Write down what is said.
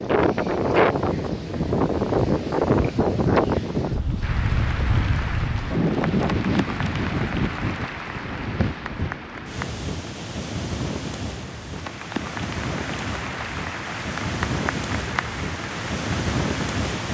(no speech)